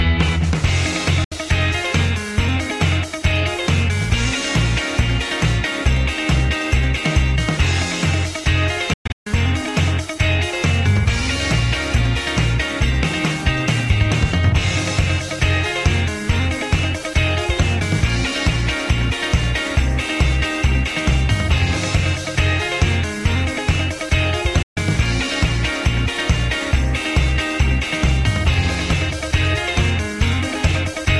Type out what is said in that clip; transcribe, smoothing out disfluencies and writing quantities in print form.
(no speech)